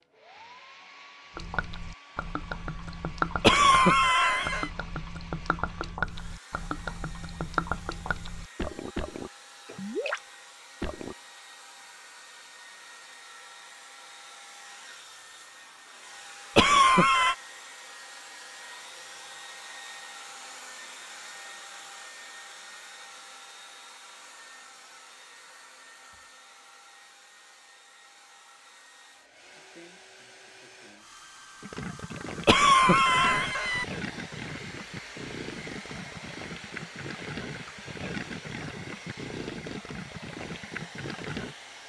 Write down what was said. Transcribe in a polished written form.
(no speech)